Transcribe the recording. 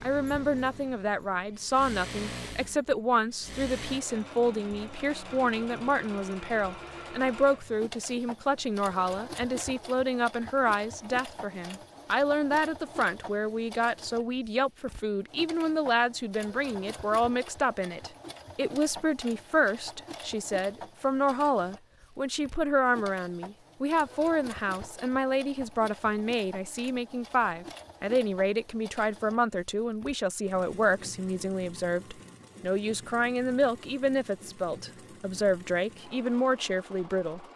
I remember nothing of that ride, saw nothing, except that once, through the peace enfolding me, pierced warning that Martin was in peril, and I broke through to see him clutching Norhala, and to see floating up in her eyes death for him. I learned that at the front, where we got so we'd yelp for food, even when the lads who'd been bringing it were all mixed up in it. It whispered to me first, she said, from Norhala, when she put her arm around me. We have 4 in the house, and my lady has brought a fine maid, I see, making 5. At any rate, it can be tried for a month or 2, and we shall see how it works, he musingly observed. No use crying in the milk, even if it's spilt, observed Drake, even more cheerfully brutal.